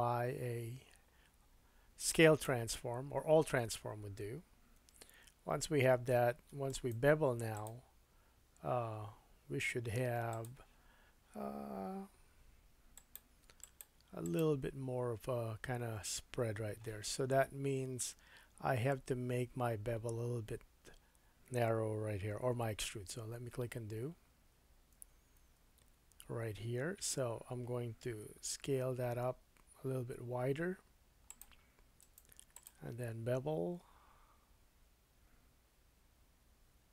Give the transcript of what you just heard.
by a scale transform, or all transform would do. Once we have that, once we bevel now, we should have a little bit more of a kind of spread right there. So that means I have to make my bevel a little bit narrow right here, or my extrude. So let me click undo right here. So I'm going to scale that up a little bit wider, and then bevel,